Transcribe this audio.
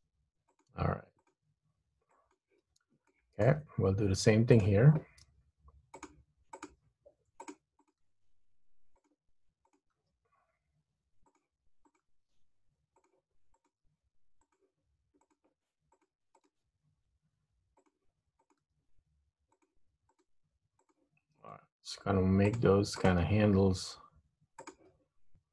All right. Okay, we'll do the same thing here. All right, just kind of make those kind of handles